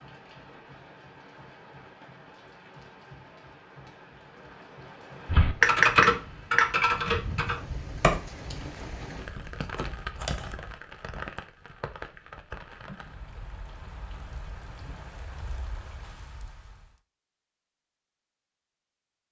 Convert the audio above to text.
(no speech)